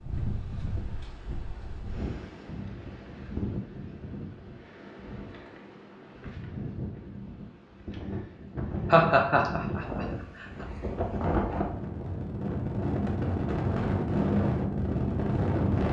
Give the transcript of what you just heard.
(no speech)